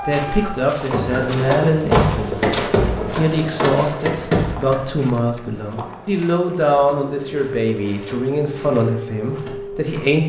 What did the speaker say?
They had picked up, they said, Merlin Airport, nearly exhausted, about 2 miles below. He low down on this your baby to ring in fun on him that he ain't